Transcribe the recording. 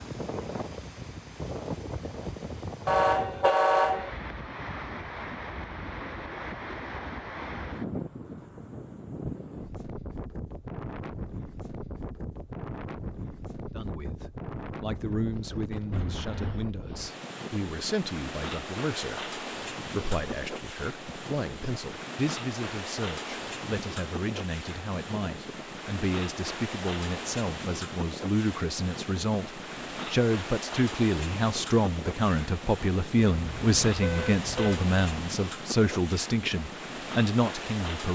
Done with. Like the rooms within those shuttered windows. We were sent to you by Dr. Mercer, replied Ashton-Kirk, flying pencil. This visit of search, let it have originated how it might, and be as despicable in itself as it was ludicrous in its result, showed but too clearly how strong the current of popular feeling was setting against all the mounds of social distinction, and not kingly